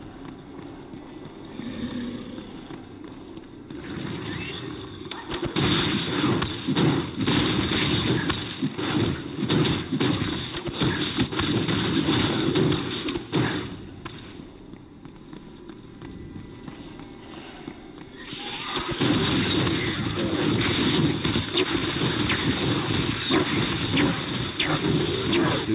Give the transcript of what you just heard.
(no speech)